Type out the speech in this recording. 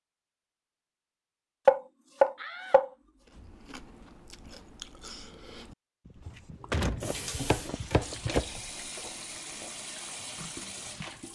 (no speech)